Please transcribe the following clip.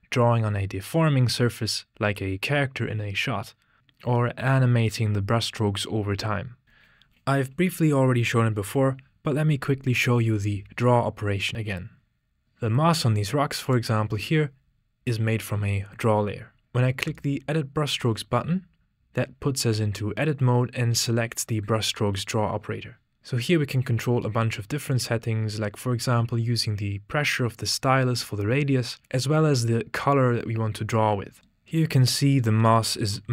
drawing on a deforming surface like a character in a shot, or animating the brushstrokes over time. I've briefly already shown it before, but let me quickly show you the draw operation again. The moss on these rocks, for example here, is made from a draw layer. When I click the Edit Brushstrokes button, that puts us into edit mode and selects the brushstrokes draw operator. So here we can control a bunch of different settings, like for example using the pressure of the stylus for the radius, as well as the color that we want to draw with. Here you can see the moss is